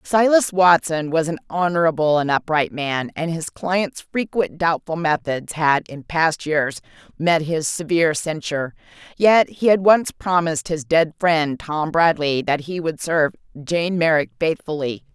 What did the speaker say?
Silas Watson was an honorable and upright man, and his client's frequent doubtful methods had, in past years, met his severe censure. Yet he had once promised his dead friend, Tom Bradley, that he would serve Jane Merrick faithfully.